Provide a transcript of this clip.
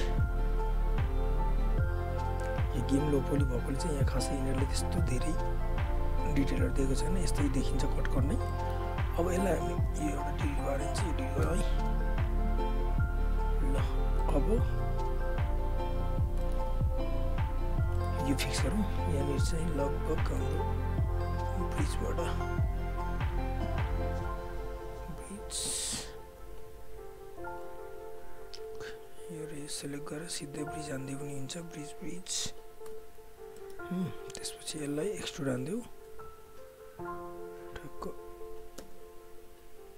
यो game लो पोली भएकोले चाहिँ यहाँ खासै यिनीहरूले त्यस्तो धेरै डिटेलहरु दिएको छैन यस्तै देखिन्छ कट नै अब यसलाई हामी यो एउटा डिलिट गरिन्छ यो डिलिट गरौँ है ल अब यो फिक्स गरौँ यहाँ चाहिँ लगभग हाम्रो ब्रिजबाट ब्रिज यो रे सिलेक्ट गरेर सिधै ब्रिज हान्दै पनि हुन्छ ब्रिज त्यसपछि यसलाई एक्सट्रुड हान्दियौ ठक्क